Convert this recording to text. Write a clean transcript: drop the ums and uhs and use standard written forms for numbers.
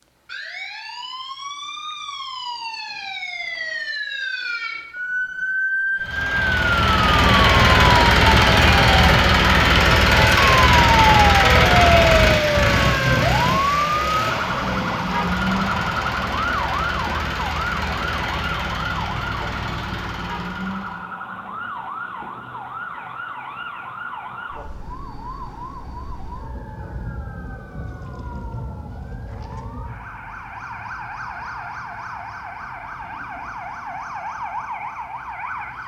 (no speech)